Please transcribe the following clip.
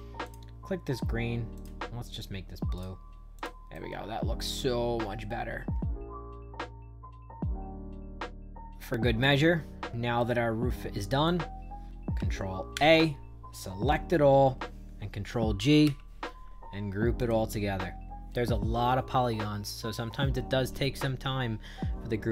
Click this green. Let's just make this blue. There we go. That looks so much better. For good measure, now that our roof is done, Control A, select it all, and Control G, and group it all together. There's a lot of polygons, so sometimes it does take some time for the group